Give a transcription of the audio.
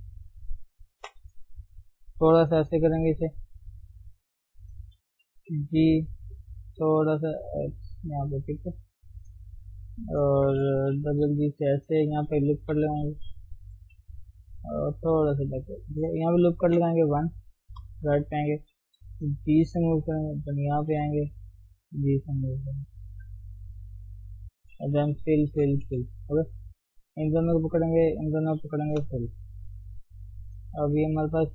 थोड़ा सा ऐसे करेंगे इसे जी, थोड़ा सा यहाँ पे, ठीक है, और डबल जी से ऐसे यहाँ पे लूप कर लगाएंगे और थोड़ा सा यहाँ पे लूप कर लगाएंगे 1, राइट पे आएंगे जी से मूव करेंगे, तो यहाँ पे आएंगे जी से मूव करेंगे, देन फिल ओके, इन दोनों को पकड़ेंगे, फिल। अब ये हमारे पास